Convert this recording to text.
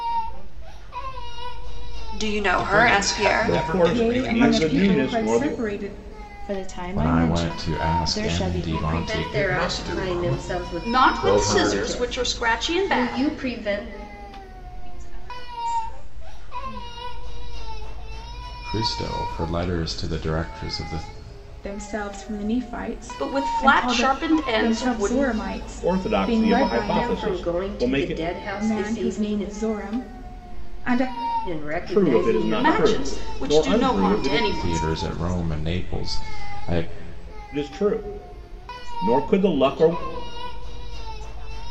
Do you know her? asked Pierre. Separated for the time when I went to ask Anne Devante. They're occupying themselves with not with scissors, which are scratchy and bad. Will you prevent? Christo for letters to the directors of themselves from the Nephites, but with flat, sharpened ends of wooden Zoramites. Orthodoxy of a hypothesis will make it dead house man whose name is Zoram, and true of it is not matches, true, which do no harm to anyone. Theaters at Rome and Naples. It is true. Nor could the luck or